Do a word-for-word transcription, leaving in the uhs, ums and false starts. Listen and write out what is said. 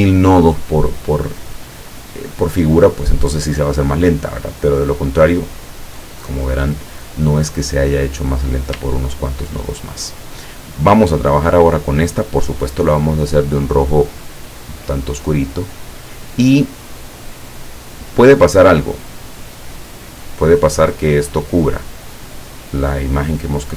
mil nodos por, por, eh, por figura, pues entonces sí se va a hacer más lenta, ¿verdad? Pero de lo contrario, como verán, no es que se haya hecho más lenta por unos cuantos nodos más. Vamos a trabajar ahora con esta. Por supuesto lo vamos a hacer de un rojo tanto oscurito, y puede pasar algo, puede pasar que esto cubra la imagen que hemos creado.